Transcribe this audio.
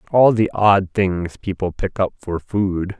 all the odd things people pick up for food.